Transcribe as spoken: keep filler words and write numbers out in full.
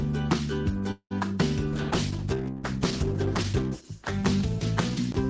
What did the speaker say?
(no speech)